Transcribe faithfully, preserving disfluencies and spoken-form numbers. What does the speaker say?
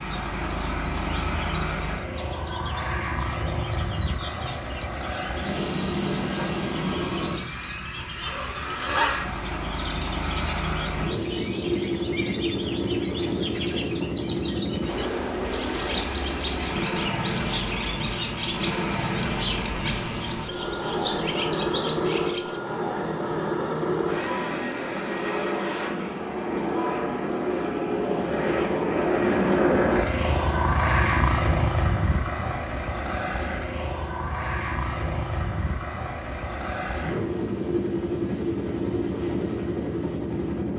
(no speech)